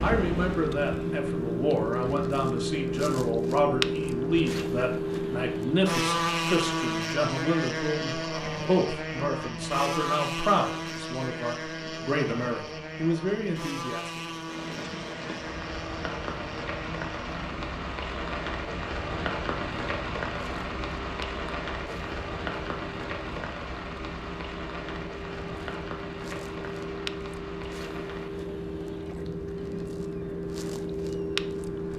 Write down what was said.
I remember that after the war, I went down to see General Robert E. Lee, that magnificent Christian gentleman of whom both North and South are now proud as one of our great Americans. He was very enthusiastic.